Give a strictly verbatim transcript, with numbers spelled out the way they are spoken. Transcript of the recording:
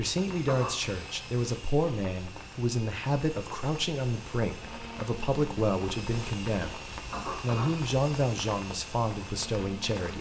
Near Saint Medard's Church, there was a poor man who was in the habit of crouching on the brink of a public well which had been condemned, and on whom Jean Valjean was fond of bestowing charity.